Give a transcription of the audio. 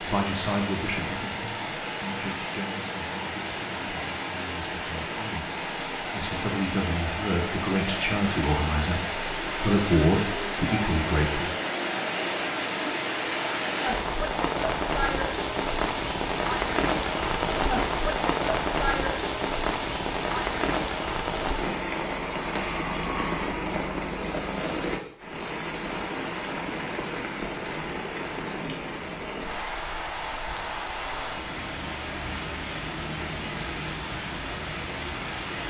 By his side were Bishop Dickinson and Judge James Mrs. W. W. Hurd, the great charity organizer, Philip Ward, the equally grateful.